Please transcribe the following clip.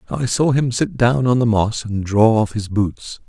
I saw him sit down on the moss and draw off his boots.